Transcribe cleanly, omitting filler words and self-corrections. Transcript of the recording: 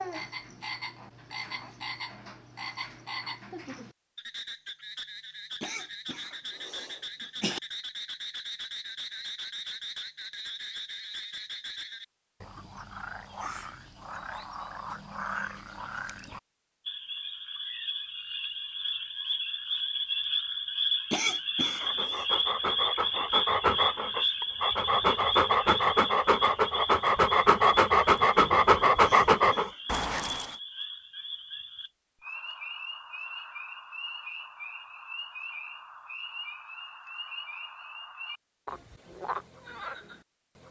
(no speech)